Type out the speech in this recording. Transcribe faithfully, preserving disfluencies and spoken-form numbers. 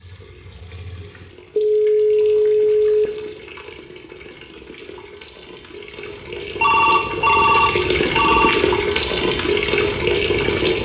(no speech)